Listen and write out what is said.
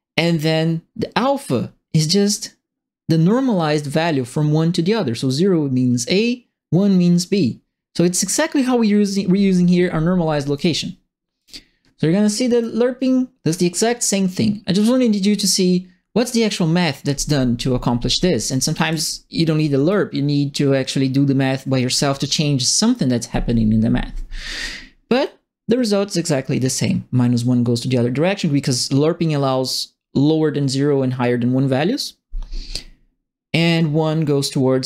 And then the alpha is just the normalized value from one to the other. So 0 means A, 1 means B. So it's exactly how we're using here our normalized location. So you're going to see that lerping does the exact same thing. I just wanted you to see what's the actual math that's done to accomplish this. And sometimes you don't need a lerp, you need to actually do the math by yourself to change something that's happening in the math. But the result's exactly the same. -1 goes to the other direction because lerping allows lower than 0 and higher than 1 values. And 1 goes towards